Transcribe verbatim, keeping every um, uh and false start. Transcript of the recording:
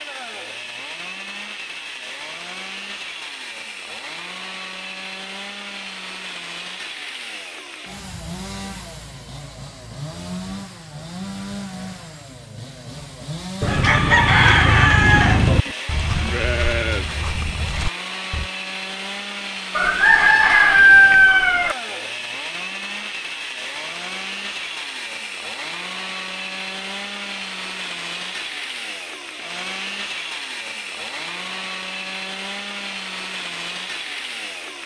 (no speech)